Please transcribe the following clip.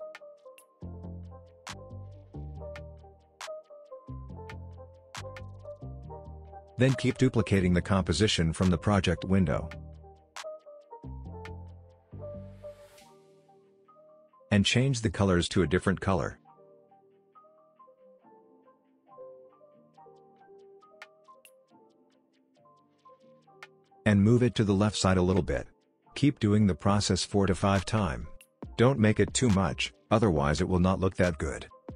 Then keep duplicating the composition from the project window. And change the colors to a different color. And move it to the left side a little bit. Keep doing the process 4 to 5 times. Don't make it too much, otherwise it will not look that good.